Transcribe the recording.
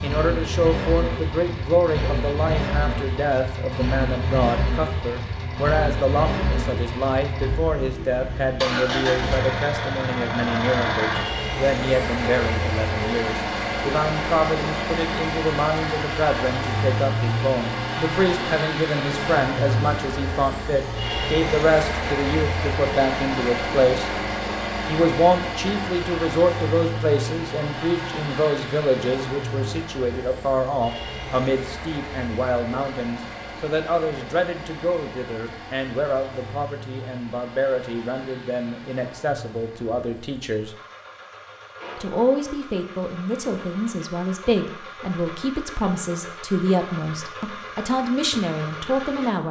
In order to show forth the great glory of the life after death of the man of God, Cuthbert, whereas the loftiness of his life before his death had been revealed by the testimony of many miracles, when he had been buried 11 years, divine providence put it into the mind of the brethren to take up his bones. The priest, having given his friend as much as he thought fit, gave the rest to the youth to put back into its place. He was wont chiefly to resort to those places and preach in those villages which were situated afar off, amid steep and wild mountains, so that others dreaded to go thither, and whereof the poverty and barbarity rendered them inaccessible to other teachers. To always be faithful in little things as well as big, and will keep its promises to the utmost. Attend missionary and taught them an hour.